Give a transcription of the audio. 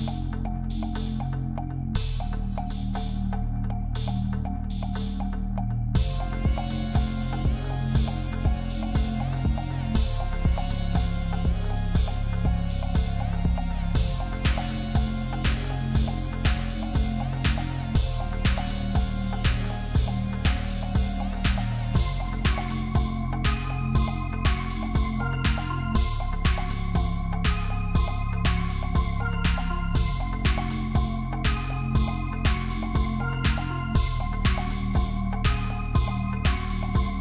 (no speech)